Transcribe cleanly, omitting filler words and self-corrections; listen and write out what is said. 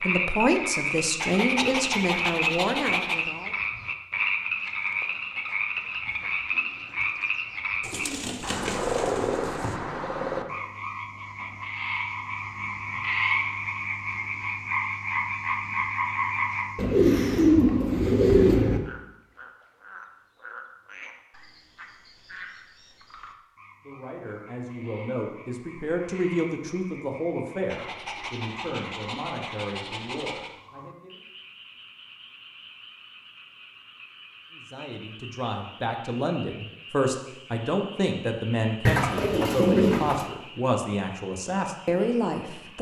and the points of this strange instrument are worn out with all... The writer, as you will note, is prepared to reveal the truth of the whole affair in return for monetary reward. I have given anxiety to drive back to London. First, I don't think that the man Kensley, although the imposter, was the actual assassin. Very life.